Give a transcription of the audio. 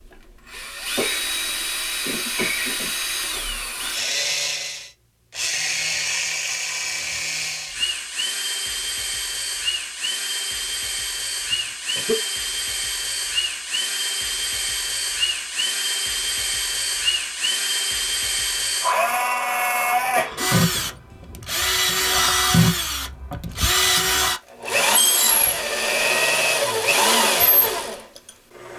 (no speech)